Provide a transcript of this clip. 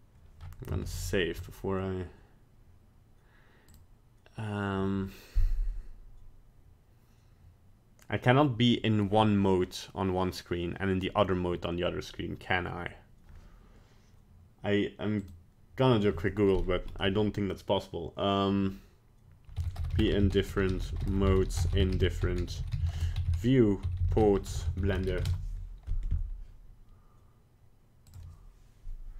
I'm gonna save before I cannot be in one mode on one screen and in the other mode on the other screen, can I? I'm gonna do a quick Google, but I don't think that's possible. Be in different modes in different viewports Blender.